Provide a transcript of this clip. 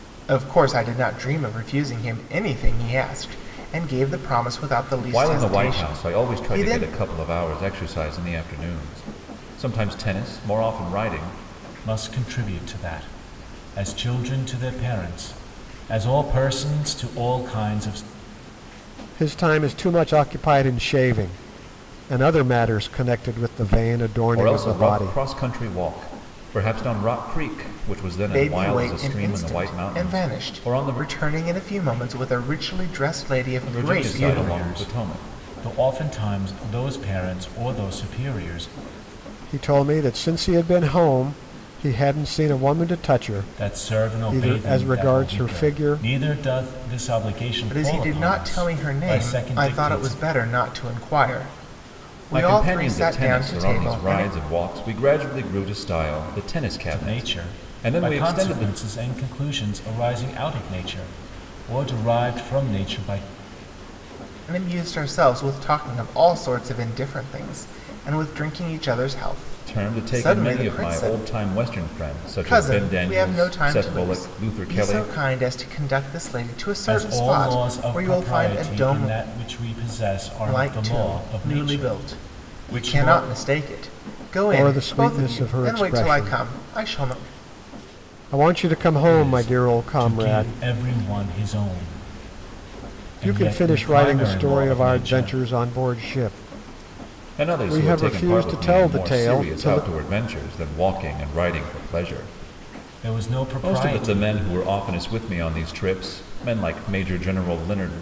Of course I did not dream of refusing him anything he asked, and gave the promise without the least hesitation. While in the White House, I always tried to get a couple of hours exercise in the afternoons. Sometimes tennis, more often riding. Must contribute to that, as children to their parents, as all persons to all kinds of... His time is too much occupied in shaving, and other matters connected with the vain adorning of the body. Or else a cross-country walk, perhaps down Rock Creek, which was then as wild as a stream in the White Mountains, and vanished, or on the returning in a few moments with a richly dressed lady of great beauty. Along the Potomac. Though oftentimes those parents or those superiors... He told me that since he had been home, he hadn't seen a woman to touch her, that serve and obey either as regards her figure. Neither doth this obligation. But as he did not tell me her name, I thought it was better not to inquire. We all three sat down to table. On these rides and walks, we gradually grew to style the tennis cabinet. Nature, and then we extended consequences and conclusions arising out of nature, or derived from nature by... And amused ourselves with talking of all sorts of indifferent things, and with drinking each other's health. Term to take in many of my old-time Western friends, such as Ben Daniels, Seth Bullock, Luther Kelly. Be so kind as to conduct this lady to a certain spot where you will find a dome that which we possess are like the law of newly built. We cannot mistake it. Go in, or the sweetness of her expression. Then wait till I come. I shall not. I want you to come home, my dear old comrade. To give everyone his own. You can finish writing the story of our adventures on board ship. And others we have refused to tell the tale till outdoor adventures than walking and riding for pleasure. There was no propriety. Most of the men who were oftenest with me on these trips, men like Major General Leonard